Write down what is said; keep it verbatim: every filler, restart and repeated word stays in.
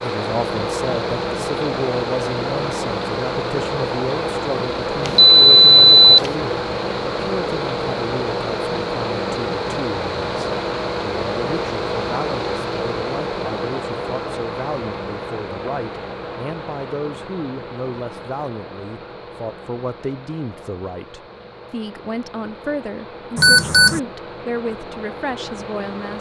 It is often said that the Civil War was in one sense a repetition of the old struggle between the Puritan and the Cavalier. The Puritan and Cavalier types were common to the two areas. They were the richer for valorous, they were liked by those who fought so valiantly for the right, and by those who, no less valiantly, fought for what they deemed the right. Feig went on further and searched fruit wherewith to refresh his royal master.